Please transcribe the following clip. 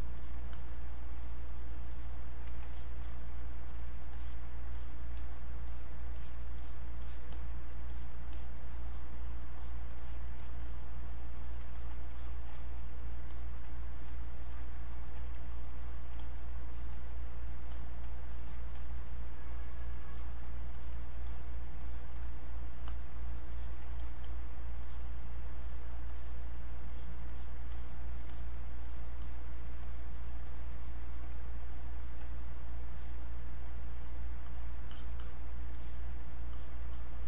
(no speech)